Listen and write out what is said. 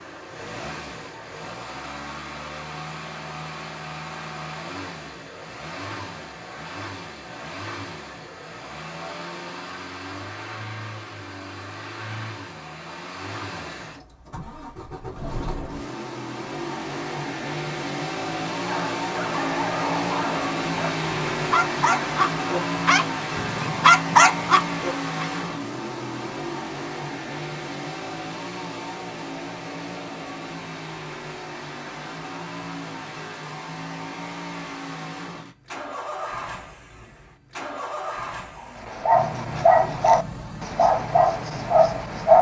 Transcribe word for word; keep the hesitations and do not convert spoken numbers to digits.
(no speech)